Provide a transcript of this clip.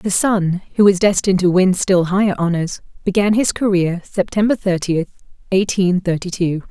The son, who was destined to win still higher honors, began his career September 30, 1832.